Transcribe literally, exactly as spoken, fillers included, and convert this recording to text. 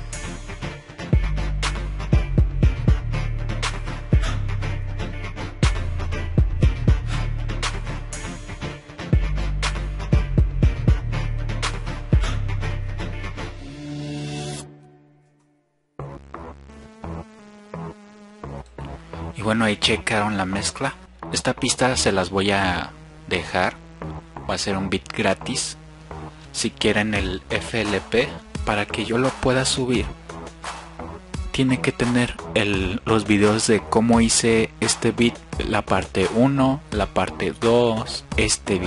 Y bueno, ahí checaron la mezcla. Esta pista se las voy a dejar. Va a ser un bit gratis. Si quieren el F L P, para que yo lo pueda subir, tiene que tener el, los videos de cómo hice este bit, la parte uno, la parte dos, este